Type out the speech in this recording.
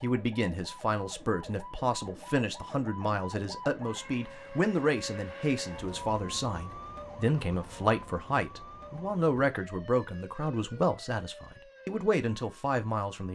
He would begin his final spurt, and if possible finish the 100 miles at his utmost speed, win the race, and then hasten to his father's side. Then came a flight for height, and while no records were broken, the crowd was well satisfied. He would wait until 5 miles from the